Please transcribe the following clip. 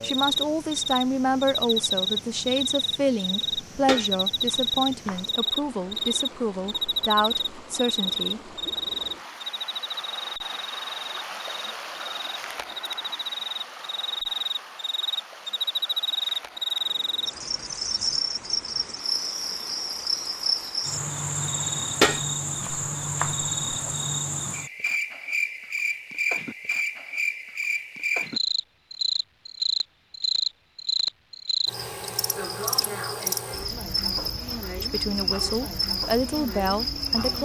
She must all this time remember also that the shades of feeling, pleasure, disappointment, approval, disapproval, doubt, certainty, between a whistle, a little bell, and a clock.